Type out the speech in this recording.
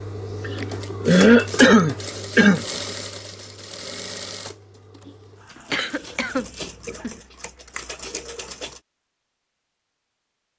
(no speech)